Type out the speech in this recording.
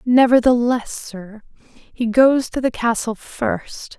Nevertheless, sir, he goes to the castle first,